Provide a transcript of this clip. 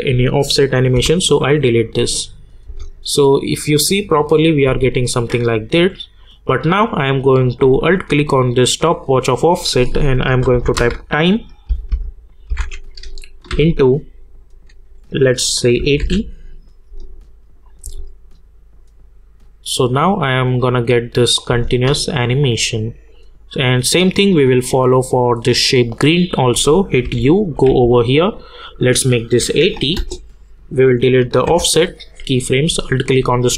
any offset animation, so I'll delete this. So if you see properly, we are getting something like this. But now I am going to alt click on this stopwatch of offset and I am going to type time into, let's say 80. So now I am gonna get this continuous animation. And same thing we will follow for this shape green also. Hit U, go over here, let's make this 80. We will delete the offset keyframes, alt click on the